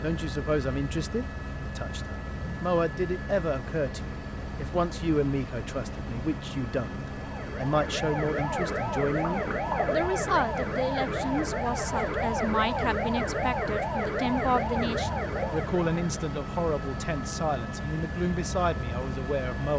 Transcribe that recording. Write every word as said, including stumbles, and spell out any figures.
Don't you suppose I'm interested? He touched her. Moa, did it ever occur to you, if once you and Miko trusted me, which you don't, I might show more interest in joining you? The result of the elections was such as might have been expected from the tempo of the nation. I recall an instant of horrible, tense silence, and in the gloom beside me I was aware of Moa